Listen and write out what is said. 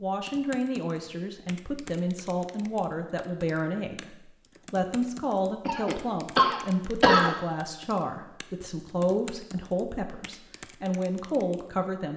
Wash and drain the oysters and put them in salt and water that will bear an egg. Let them scald until plump and put them in a glass jar with some cloves and whole peppers, and when cold, cover them